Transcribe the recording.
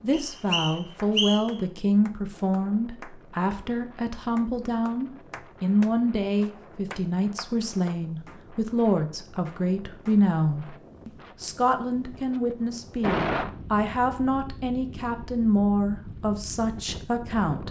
This vow full well the king performed, after at Humbledown in one day 50 knights were slain, with lords of great renown. Scotland can witness be, I have not any captain more of such account.